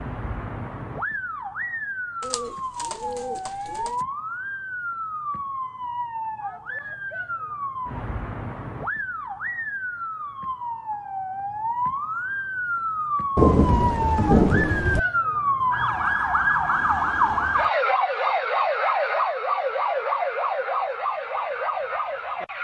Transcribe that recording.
(no speech)